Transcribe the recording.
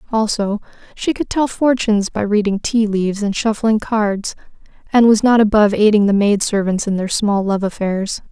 Also, she could tell fortunes by reading tea leaves and shuffling cards, and was not above aiding the maidservants in their small love affairs.